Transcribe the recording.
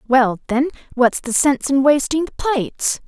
Well, then, what's the sense in wasting the plates?